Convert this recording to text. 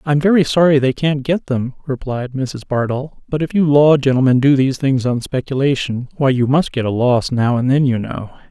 "I'm very sorry they can't get them," replied Mrs. Bardell, "but if you law gentlemen do these things on speculation, why you must get a loss now and then, you know."